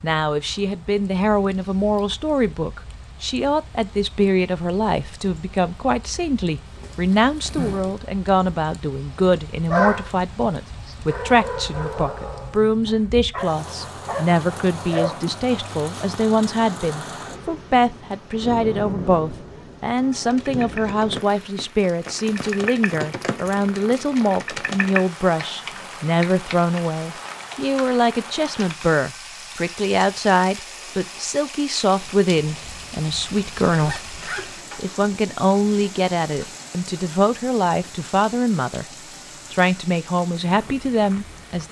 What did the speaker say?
Now, if she had been the heroine of a moral storybook, she ought at this period of her life to have become quite saintly, renounced the world and gone about doing good in a mortified bonnet, with tracts in her pocket, brooms and dishcloths. Never could be as distasteful as they once had been, for Beth had presided over both, and something of her housewifely spirit seemed to linger around the little mop and the old brush, never thrown away. You were like a chestnut burr, prickly outside, but silky soft within, and a sweet kernel. If one can only get at it, and to devote her life to father and mother, trying to make home as happy to them